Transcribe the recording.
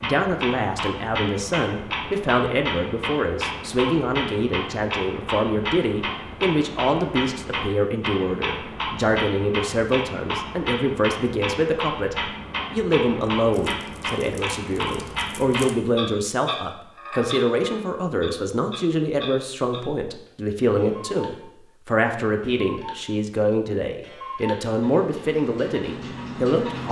Down at last and out in the sun, we found Edward before us, swinging on a gate and chanting a familiar ditty in which all the beasts appear in due order, jargoning into several terms, and every verse begins with the couplet, "You leave 'em alone," said Edward severely, "or you'll be blamed yourself up." Consideration for others was not usually Edward's strong point, to be feeling it too. For after repeating, "She's going today," in a tone more befitting the litany, he looked